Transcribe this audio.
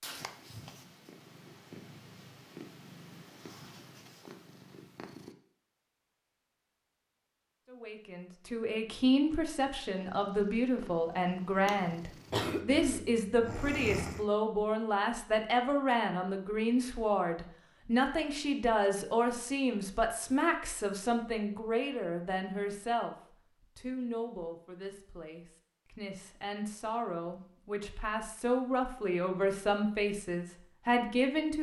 Awakened to a keen perception of the beautiful and grand. This is the prettiest low-born lass that ever ran on the green sward. Nothing she does or seems but smacks of something greater than herself, too noble for this place. Sickness and sorrow, which passed so roughly over some faces, had given to